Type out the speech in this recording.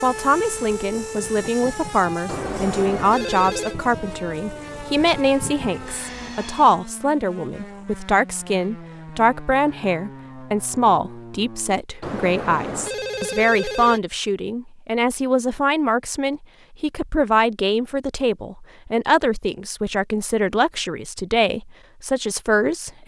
While Thomas Lincoln was living with a farmer and doing odd jobs of carpentering, he met Nancy Hanks, a tall, slender woman with dark skin, dark brown hair, and small, deep-set gray eyes. He was very fond of shooting, and as he was a fine marksman, he could provide game for the table and other things which are considered luxuries today, such as furs